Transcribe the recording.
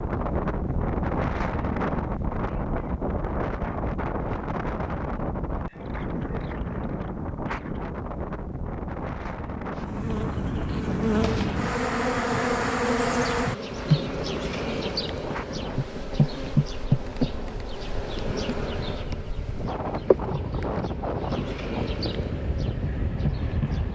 (no speech)